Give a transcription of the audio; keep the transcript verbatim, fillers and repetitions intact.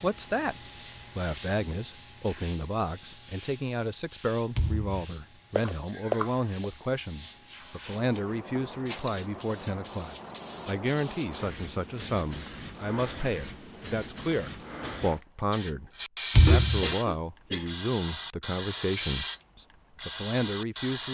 What's that?" laughed Agnes, opening the box and taking out a six-barreled revolver. Rehnhjelm overwhelmed him with questions, but Falander refused to reply before ten o'clock. "I guarantee such and such a sum. I must pay it. That's clear." Falk pondered. After a while, he resumed the conversation. But Falander refused to